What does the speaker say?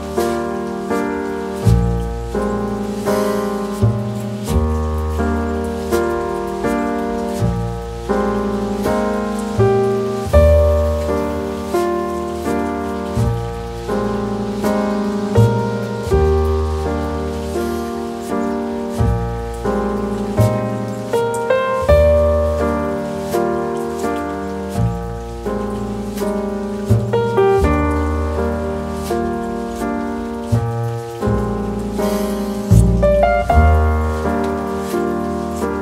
(no speech)